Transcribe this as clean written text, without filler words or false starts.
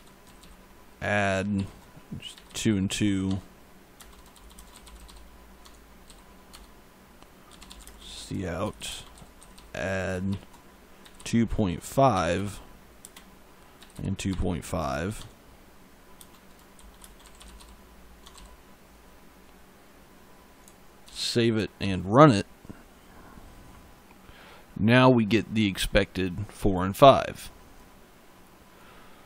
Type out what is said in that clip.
add just 2 and 2. Cout, add 2.5 and 2.5. Save it and run it. Now we get the expected 4 and 5.